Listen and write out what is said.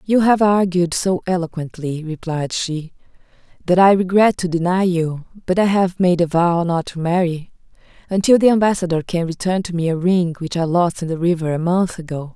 "You have argued so eloquently," replied she, "that I regret to deny you, but I have made a vow not to marry, until the ambassador can return to me a ring which I lost in the river a month ago."